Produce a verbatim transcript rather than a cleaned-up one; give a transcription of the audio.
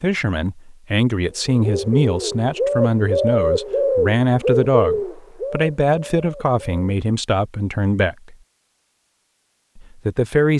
fisherman, angry at seeing his meal snatched from under his nose, ran after the dog, but a bad fit of coughing made him stop and turn back. That the fairy